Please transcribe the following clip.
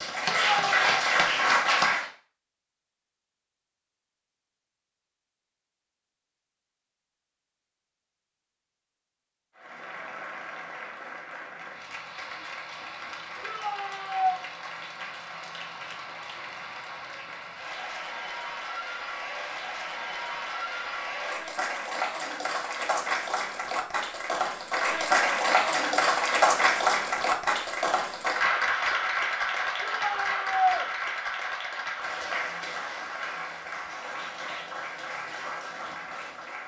(no speech)